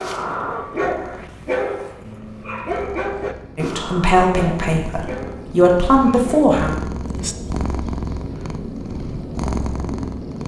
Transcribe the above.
On pale paper, you had planned beforehand